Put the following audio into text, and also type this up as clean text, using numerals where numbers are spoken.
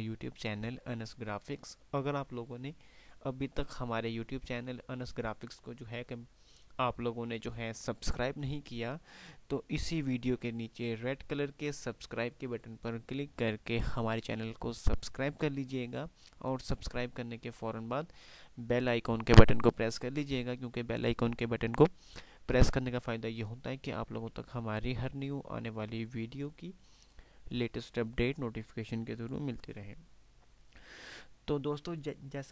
YouTube channel Anas graphics. अगर आप लोगों ने अभी तक हमारे यूट्यूब चैनल अनस ग्राफिक्स को जो है आप लोगों ने जो है सब्सक्राइब नहीं किया तो इसी वीडियो के नीचे रेड कलर के सब्सक्राइब के बटन पर क्लिक करके हमारे चैनल को सब्सक्राइब कर लीजिएगा और सब्सक्राइब करने के फ़ौरन बाद बेल आइकॉन के बटन को प्रेस कर लीजिएगा, क्योंकि बेल आइकॉन के बटन को प्रेस करने का फ़ायदा ये होता है कि आप लोगों तक हमारी हर न्यू आने वाली वीडियो की लेटेस्ट अपडेट नोटिफिकेशन के थ्रू मिलती रहे। तो दोस्तों जैसा